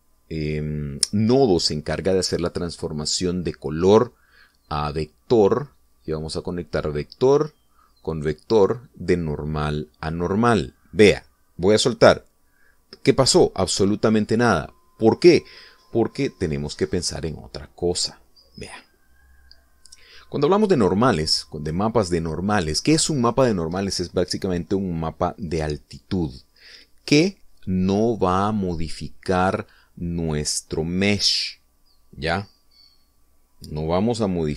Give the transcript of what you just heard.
nodo se encarga de hacer la transformación de color a vector, y vamos a conectar vector con vector de normal a normal. Vea, voy a soltar. ¿Qué pasó? Absolutamente nada. ¿Por qué? Porque tenemos que pensar en otra cosa. Vea. Cuando hablamos de normales, de mapas de normales, ¿qué es un mapa de normales? Es básicamente un mapa de altitud que no va a modificar nuestro mesh, ¿ya? No vamos a modificar